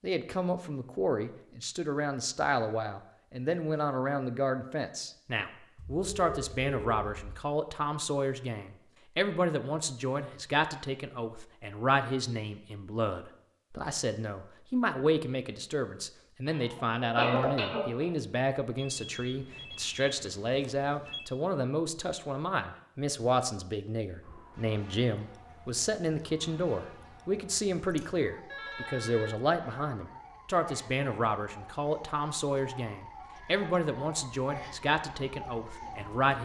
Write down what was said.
They had come up from the quarry and stood around the stile a while, and then went on around the garden fence. Now, we'll start this band of robbers and call it Tom Sawyer's Gang. Everybody that wants to join has got to take an oath and write his name in blood. But I said no. He might wake and make a disturbance, and then they'd find out I weren't in. He leaned his back up against a tree and stretched his legs out till one of them most touched one of mine. Miss Watson's big nigger, named Jim, was sitting in the kitchen door. We could see him pretty clear, because there was a light behind him. Start this band of robbers and call it Tom Sawyer's Gang. Everybody that wants to join has got to take an oath and write